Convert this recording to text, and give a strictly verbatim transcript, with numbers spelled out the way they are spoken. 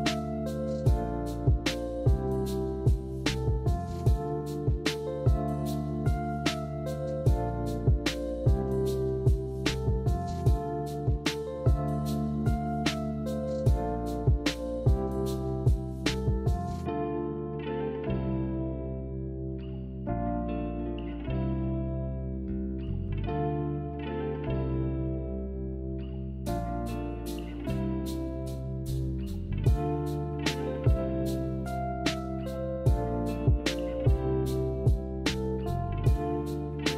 (no speech)